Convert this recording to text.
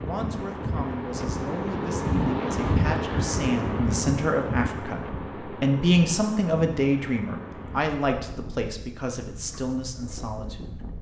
Wandsworth Common was as lonely this evening as a patch of sand in the center of Africa, and being something of a daydreamer, I liked the place because of its stillness and solitude.